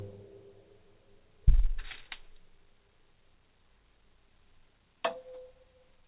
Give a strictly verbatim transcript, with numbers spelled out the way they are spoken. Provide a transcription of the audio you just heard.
(no speech)